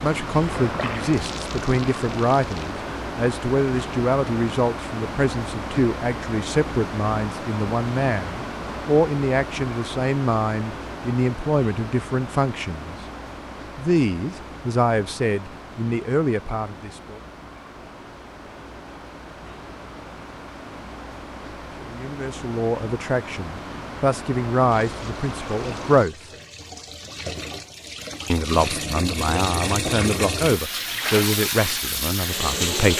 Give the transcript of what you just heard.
Much conflict exists between different writers as to whether this duality results from the presence of two actually separate minds in the one man, or in the action of the same mind in the employment of different functions. These, as I have said in the earlier part of this book, the universal law of attraction, thus giving rise to the principle of growth. The lobster under my arm, I turned the block over so that it rested on another part of the paper.